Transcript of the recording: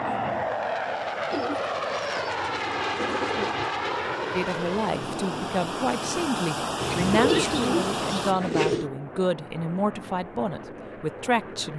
of her life to become quite saintly, renounced the world and gone about doing good in a mortified bonnet, with tracts in